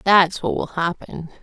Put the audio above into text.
That's what will happen.